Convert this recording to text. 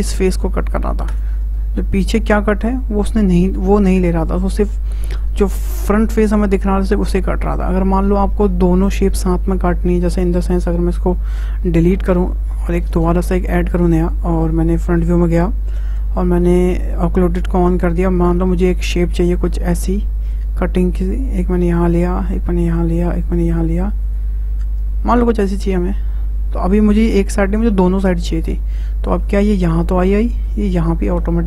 इस फेस को कट कर रहा था। जो पीछे क्या कट है वो उसने नहीं ले रहा था, वो सिर्फ जो फ्रंट फेस हमें दिख रहा था सिर्फ उसे कट रहा था। अगर मान लो आपको दोनों शेप साथ में काटनी है, जैसे इन द सेंस अगर मैं इसको डिलीट करूं और एक दोबारा से एक ऐड करूं नया, और मैंने फ्रंट व्यू में गया और मैंने ऑक्लूडेड को ऑन कर दिया, मान लो मुझे एक शेप चाहिए कुछ ऐसी कटिंग की, एक मैंने यहाँ लिया, एक मैंने यहाँ लिया, एक मैंने यहाँ लिया, मान लो कुछ ऐसी चाहिए हमें। तो अभी मुझे एक साइड में मुझे दोनों साइड चाहिए थी, तो अब क्या ये यहाँ तो आई ये यहाँ पे ऑटोमेटिक